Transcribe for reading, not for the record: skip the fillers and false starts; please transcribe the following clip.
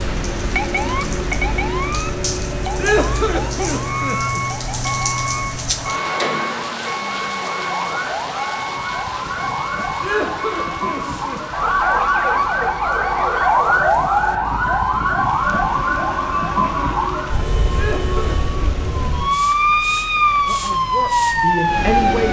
Be in any way